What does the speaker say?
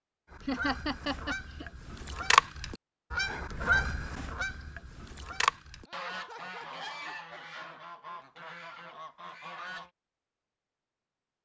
(no speech)